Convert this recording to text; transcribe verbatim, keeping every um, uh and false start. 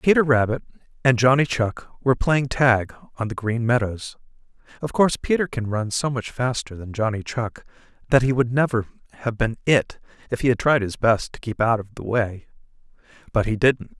Peter Rabbit and Johnny Chuck were playing tag on the Green Meadows. Of course, Peter can run so much faster than Johnny Chuck that he would never have been it if he had tried his best to keep out of the way. But he didn't.